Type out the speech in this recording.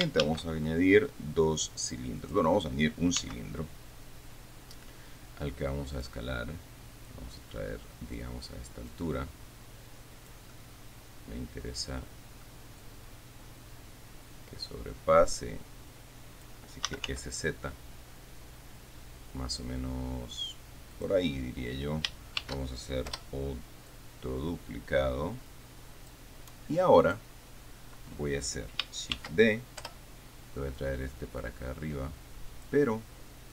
Vamos a añadir 2 cilindros. Bueno, vamos a añadir un cilindro al que vamos a escalar. Vamos a traer, digamos, a esta altura. Me interesa que sobrepase, así que SZ, más o menos por ahí diría yo. Vamos a hacer otro duplicado y ahora voy a hacer Shift D, voy a traer este para acá arriba, pero